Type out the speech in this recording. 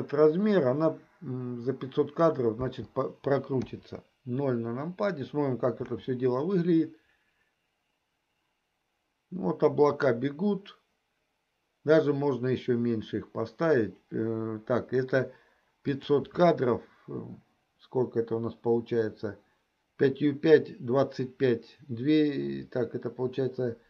размер, она за 500 кадров, значит, прокрутится. 0 на нампаде. Смотрим, как это все дело выглядит. Вот облака бегут. Даже можно еще меньше их поставить. Так, это 500 кадров. Сколько это у нас получается? 5,5, 25, 2. Так, это получается